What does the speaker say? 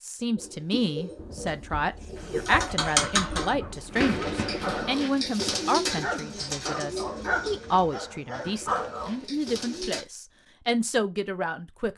"Seems to me," said Trot, "you're acting rather impolite to strangers. If anyone comes to our country to visit us, we always treat them decent and in a different place, and so get around quicker."